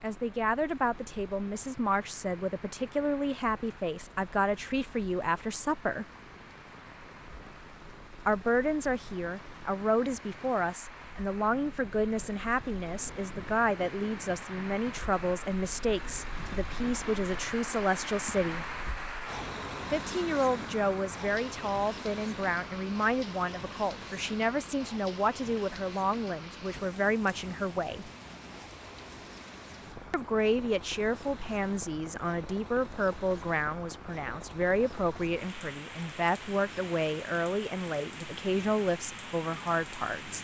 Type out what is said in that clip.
As they gathered about the table, Mrs. March said with a particularly happy face, "I've got a treat for you after supper. Our burdens are here, our road is before us, and the longing for goodness and happiness is the guide that leads us through many troubles and mistakes to the peace which is a true celestial city." 15-year-old Jo was very tall, thin, and brown, and reminded one of a colt, for she never seemed to know what to do with her long limbs, which were very much in her way. Of grave yet cheerful pansies on a deeper purple ground was pronounced very appropriate and pretty, and Beth worked away early and late with occasional lifts over hard parts.